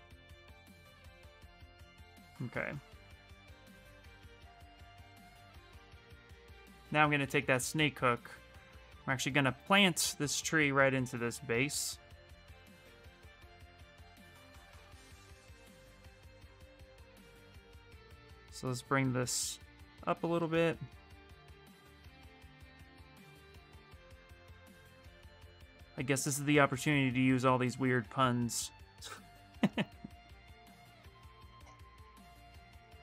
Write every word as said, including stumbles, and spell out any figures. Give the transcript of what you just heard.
Okay. Now I'm going to take that snake hook. We're actually going to plant this tree right into this base. So let's bring this up a little bit. I guess this is the opportunity to use all these weird puns.